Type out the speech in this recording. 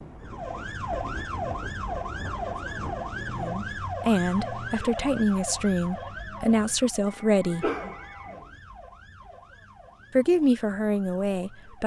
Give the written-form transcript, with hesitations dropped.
And, after tightening a string, announced herself ready. Forgive me for hurrying away,